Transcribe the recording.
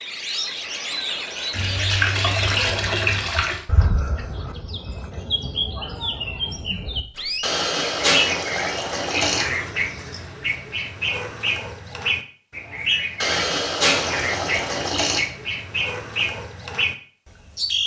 (no speech)